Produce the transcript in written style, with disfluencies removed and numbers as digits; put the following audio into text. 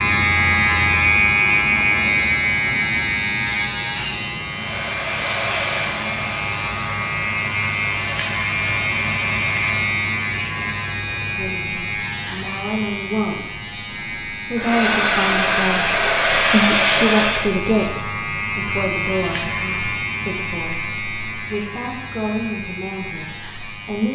His eyes just found himself, and she walked through the gate before the door was visible. He was fast growing into manhood, and